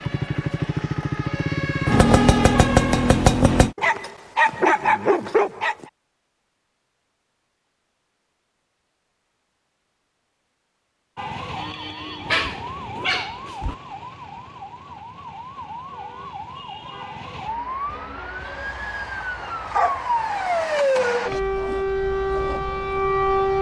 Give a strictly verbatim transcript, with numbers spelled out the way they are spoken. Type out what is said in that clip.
(no speech)